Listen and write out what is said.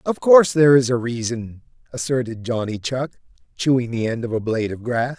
"Of course there is a reason," asserted Johnny Chuck, chewing the end of a blade of grass.